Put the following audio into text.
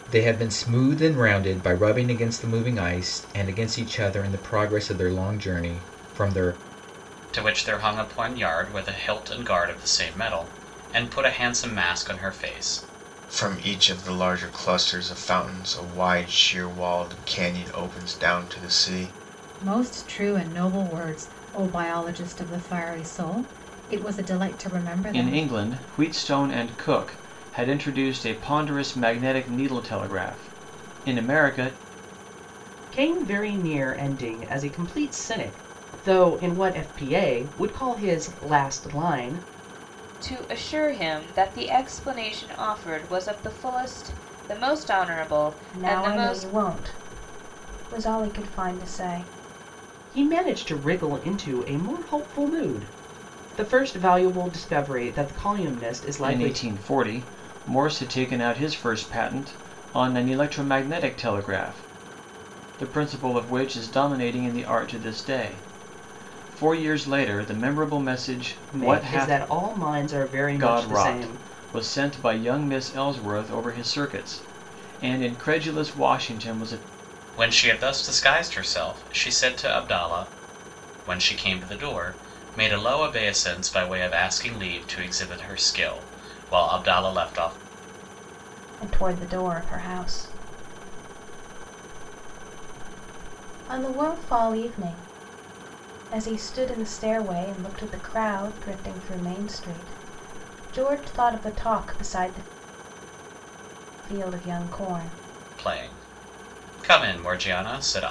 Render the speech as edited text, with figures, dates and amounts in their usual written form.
They have been smoothed and rounded by rubbing against the moving ice and against each other in the progress of their long journey from their to which there hung a poignard with a hilt and guard of the same metal, and put a handsome mask on her face. From each of the larger clusters of fountains a wide sheer-walled canyon opens down to the sea. Most true and noble words, O biologist of the fiery soul. It was a delight to remember them. In England, Wheatstone and Cook had introduced a ponderous magnetic needle telegraph. In America, came very near ending as a complete cynic, though in what FPA would call his last line, to assure him that the explanation offered was of the fullest, the most honorable, now and the most... you won't, was all he could find to say. He managed to wriggle into a more hopeful mood. The first valuable discovery that the columnist is likely... In 1840, Morse had taken out his first patent on an electromagnetic telegraph, the principle of which is dominating in the art to this day. 4 years later, the memorable message, "What hath that all minds are very God much the same," was sent by young Miss Ellsworth over his circuits, and incredulous Washington was... When she had thus disguised herself, she said to Abdallah, when she came to the door, made a low obeisance by way of asking leave to exhibit her skill, while Abdallah left off and toward the door of her house. On the warm fall evening, as he stood in the stairway and looked at the crowd drifting through Main Street, George thought of the talk beside the field of young corn. Playing. "Come in, Morgiana," said